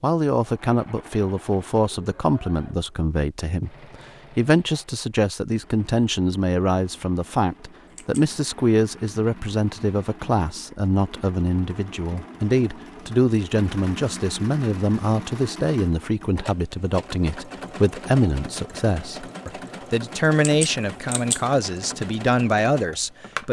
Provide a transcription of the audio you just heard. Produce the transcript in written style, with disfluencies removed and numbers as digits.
While the author cannot but feel the full force of the compliment thus conveyed to him, he ventures to suggest that these contentions may arise from the fact that Mr. Squeers is the representative of a class and not of an individual. Indeed, to do these gentlemen justice, many of them are to this day in the frequent habit of adopting it, with eminent success. The determination of common causes to be done by others, but